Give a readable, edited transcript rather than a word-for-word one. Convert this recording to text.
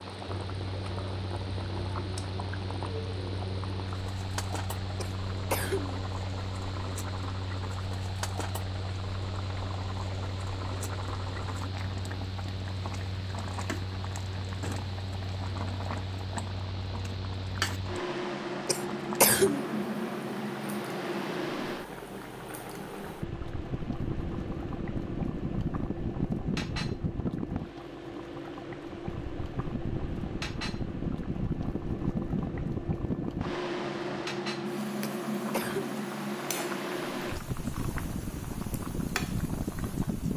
(no speech)